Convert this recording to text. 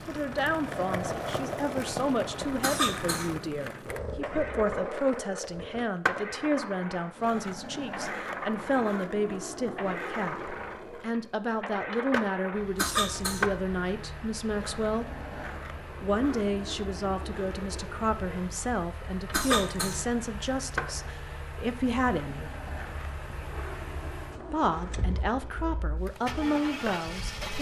Put her down, Phronsie. She's ever so much too heavy for you, dear. He put forth a protesting hand, but the tears ran down Phronsie's cheeks and fell on the baby's stiff white cap. And about that little matter we were discussing the other night, Miss Maxwell? One day she resolved to go to Mr. Cropper himself and appeal to his sense of justice, if he had any. Bob and Alf Cropper were up among the brows